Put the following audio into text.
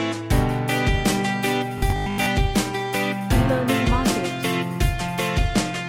(no speech)